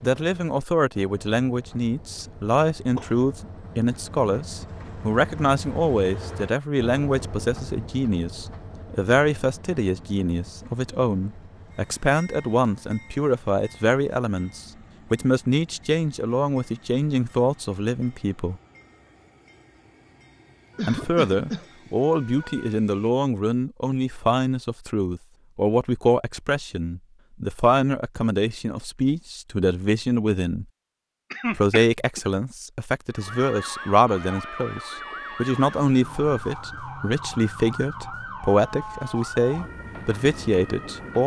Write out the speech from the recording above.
That living authority which language needs lies in truth in its scholars, who, recognizing always that every language possesses a genius, a very fastidious genius of its own, expand at once and purify its very elements, which must needs change along with the changing thoughts of living people. And further, all beauty is in the long run only fineness of truth, or what we call expression, the finer accommodation of speech to that vision within. Prosaic excellence affected his verse rather than his prose, which is not only fervid, richly figured, poetic as we say, but vitiated,